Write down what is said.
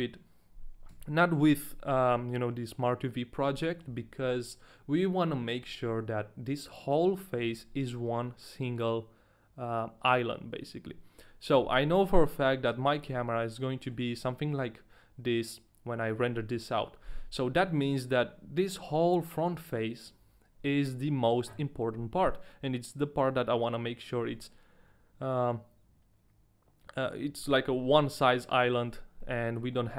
not with the Smart UV project, because we want to make sure that this whole face is one single island basically. So I know for a fact that my camera is going to be something like this when I render this out. So that means that this whole front face is the most important part, and it's the part that I want to make sure it's like a one size island, and we don't